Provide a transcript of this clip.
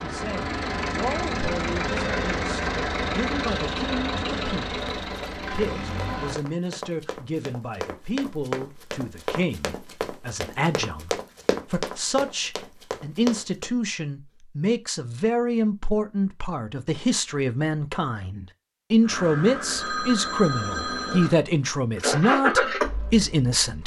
Say, all given by the king to the people. Pitt was a minister given by the people to the king as an adjunct. For such an institution makes a very important part of the history of mankind. Intromits is criminal. He that intromits not is innocent.